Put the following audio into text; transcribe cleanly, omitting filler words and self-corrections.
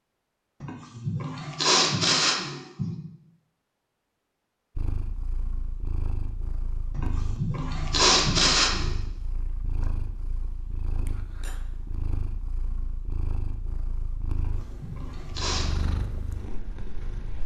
(no speech)